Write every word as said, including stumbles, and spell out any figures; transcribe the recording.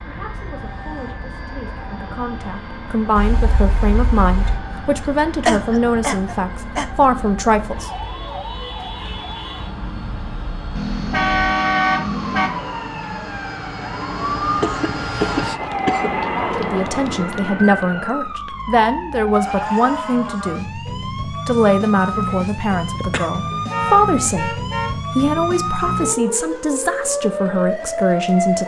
Perhaps it was a cold distaste for the contact, combined with her frame of mind, which prevented her from noticing facts far from trifles. The attentions they had never encouraged. Then there was but one thing to do: to lay the matter before the parents of the girl. Father's sake! He had always prophesied some disaster for her excursions into